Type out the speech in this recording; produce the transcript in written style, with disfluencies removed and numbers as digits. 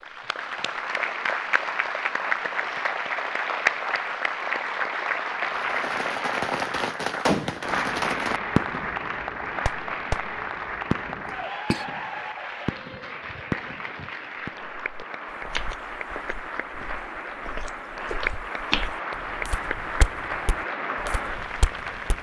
(no speech)